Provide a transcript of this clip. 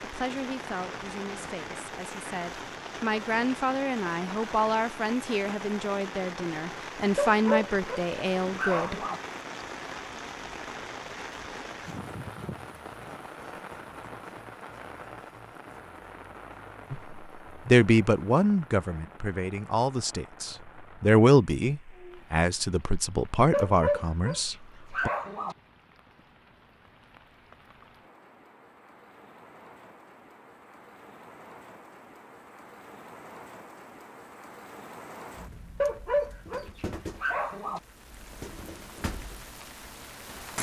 The pleasure he felt was in his face as he said, "My grandfather and I hope all our friends here have enjoyed their dinner and find my birthday ale good." There be but one government pervading all the states. There will be, as to the principal part of our commerce,